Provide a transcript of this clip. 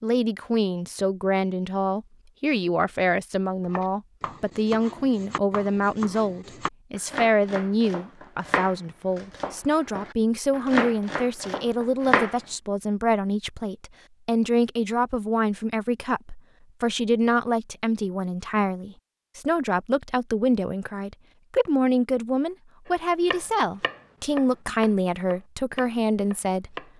"Lady Queen, so grand and tall, here you are fairest among them all. But the young queen over the mountains old is fairer than you 1,000-fold." Snowdrop, being so hungry and thirsty, ate a little of the vegetables and bread on each plate, and drank a drop of wine from every cup, for she did not like to empty one entirely. Snowdrop looked out the window and cried, "Good morning, good woman. What have you to sell?" Ting looked kindly at her, took her hand, and said,